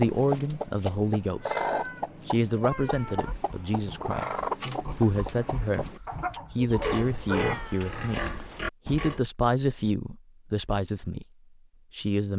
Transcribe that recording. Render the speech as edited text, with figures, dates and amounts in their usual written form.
the organ of the Holy Ghost. She is the representative of Jesus Christ, who has said to her, "He that heareth you, heareth me. He that despiseth you, despiseth me." She is the